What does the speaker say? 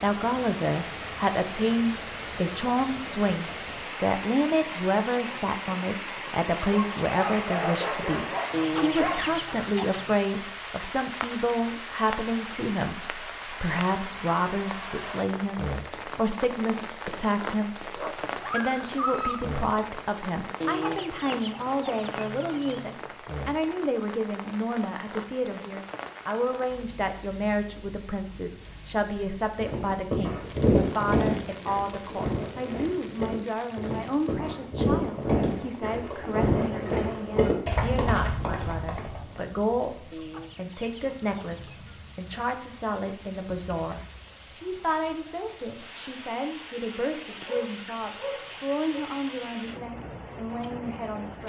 Now Gulliver had attained a charmed swing that landed whoever sat on it at the place wherever they wished to be. She was constantly afraid of some evil happening to him. Perhaps robbers would slay him, or sickness attack him, and then she would be deprived of him. I had been pining all day for a little music, and I knew they were giving Norma at the theatre here. I will arrange that your marriage with the princess shall be accepted by the king, her father, and all the court. I do, my darling, my own precious child, he said, caressing her head again. Fear not, my brother, but go and take this necklace and try to sell it in the bazaar. You thought I deserved it, she said, with a burst of tears and sobs, throwing her arms around his neck and laying her head on his breast.